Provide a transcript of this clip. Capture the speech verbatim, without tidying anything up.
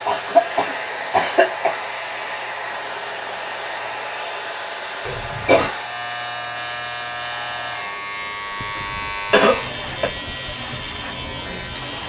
(no speech)